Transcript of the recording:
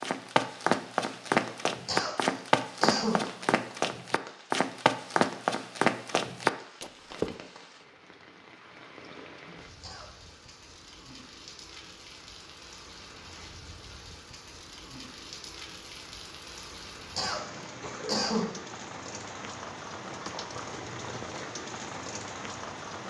(no speech)